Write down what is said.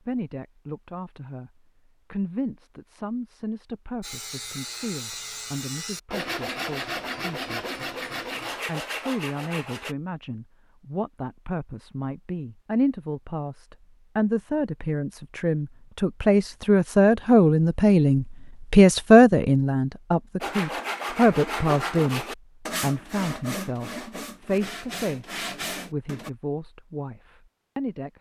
Bennydeck looked after her, convinced that some sinister purpose was concealed under Mrs. Prescott's false excuses, and wholly unable to imagine what that purpose might be. An interval passed, and the third appearance of Trim took place through a third hole in the paling, pierced further inland up the creek. Herbert passed in, and found himself face to face with his divorced wife. Bennydeck